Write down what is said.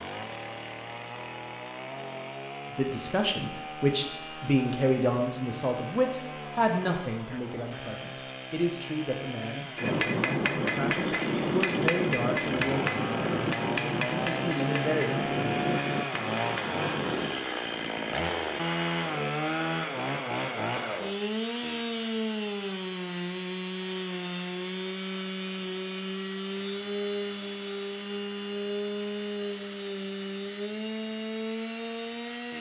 The discussion, which, being carried on as an assault of wit, had nothing to make it unpleasant. It is true that the man, dressed in London fashion, was very dark and wore his concealed bald and appeared human and very insignificant.